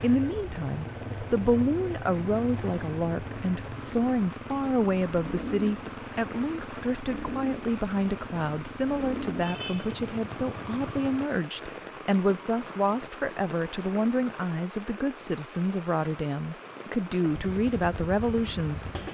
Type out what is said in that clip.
In the meantime, the balloon arose like a lark, and soaring far away above the city, at length drifted quietly behind a cloud similar to that from which it had so oddly emerged, and was thus lost for ever to the wondering eyes of the good citizens of Rotterdam. What could do to read about the revolutions